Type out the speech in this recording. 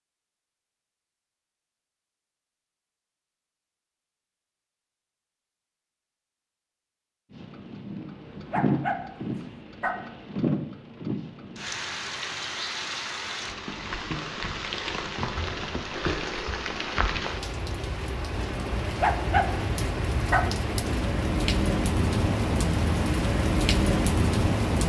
(no speech)